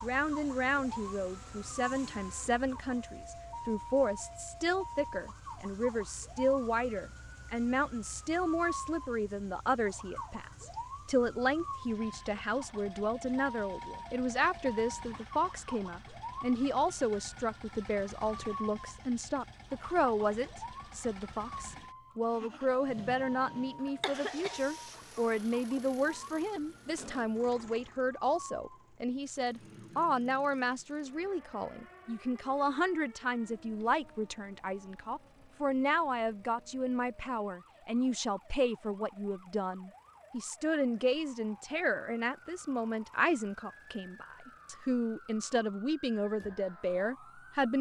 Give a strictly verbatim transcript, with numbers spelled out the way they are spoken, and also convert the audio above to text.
Round and round he rode through seven times seven countries, through forests still thicker, and rivers still wider, and mountains still more slippery than the others he had passed, till at length he reached a house where dwelt another old wolf. It was after this that the fox came up, and he also was struck with the bear's altered looks and stopped. "The crow, was it?" said the fox. "Well, the crow had better not meet me for the future, or it may be the worse for him." This time World's Weight heard also, and he said, "Ah, now our master is really calling." "You can call a hundred times if you like," returned Eisenkopf, "for now I have got you in my power, and you shall pay for what you have done." He stood and gazed in terror, and at this moment Eisenkopf came by, who, instead of weeping over the dead bear, had been